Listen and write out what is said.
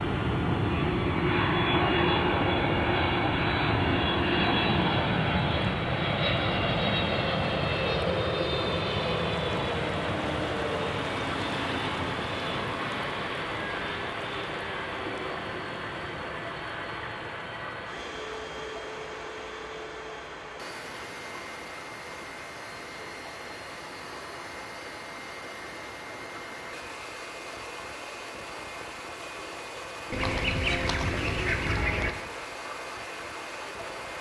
(no speech)